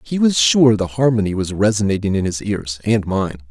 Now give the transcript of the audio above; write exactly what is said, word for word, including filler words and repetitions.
He was sure the harmony was resonating in his ears and mine.